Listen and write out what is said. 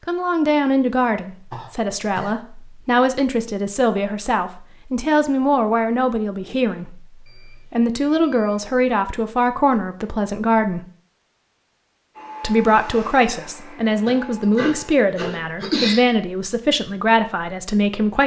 "Come along down in the garden," said Estrella, now as interested as Sylvia herself, "and tells me more where nobody'll be hearing." And the two little girls hurried off to a far corner of the pleasant garden. To be brought to a crisis, and as Link was the moving spirit in the matter, his vanity was sufficiently gratified as to make him quite